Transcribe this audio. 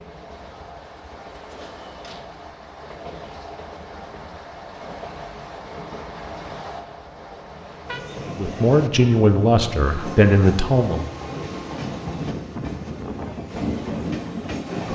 with more genuine luster than in the Talmud.